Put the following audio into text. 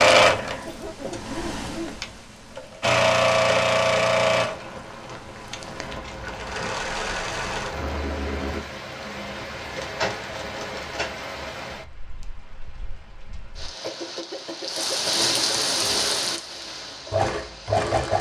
(no speech)